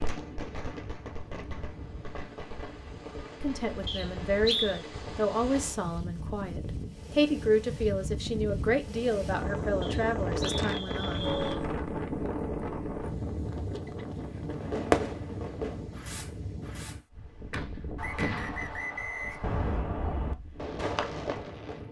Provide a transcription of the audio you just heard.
Content with them and very good, though always solemn and quiet. Katie grew to feel as if she knew a great deal about her fellow travelers as time went on.